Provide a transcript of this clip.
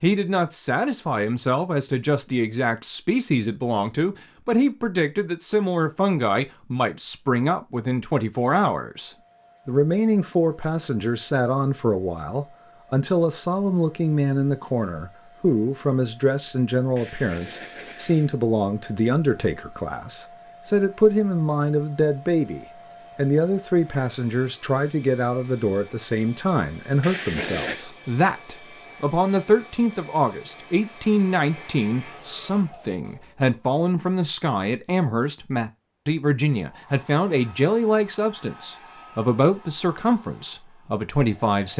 He did not satisfy himself as to just the exact species it belonged to, but he predicted that similar fungi might spring up within 24 hours. The remaining 4 passengers sat on for a while, until a solemn-looking man in the corner, who, from his dress and general appearance, seemed to belong to the undertaker class, said it put him in mind of a dead baby, and the other 3 passengers tried to get out of the door at the same time and hurt themselves. That, upon the 13th of August, 1819, something had fallen from the sky at Amherst, Virginia, had found a jelly-like substance of about the circumference of a 25